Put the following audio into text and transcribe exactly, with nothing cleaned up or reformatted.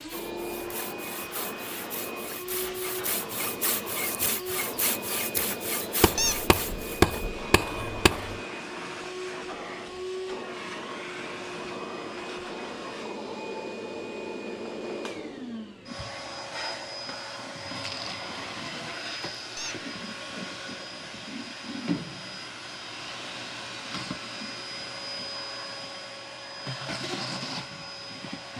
(no speech)